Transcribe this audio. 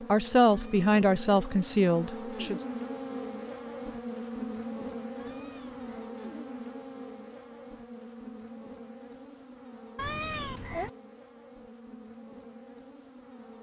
Ourself behind ourself concealed.